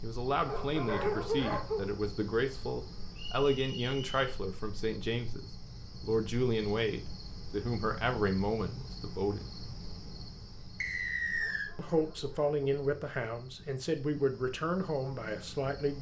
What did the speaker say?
He was allowed plainly to perceive that it was the graceful, elegant young trifler from St. James's, Lord Julian Wade, to whom her every moment was devoted. Hopes of falling in with the hounds, and said we would return home by a slightly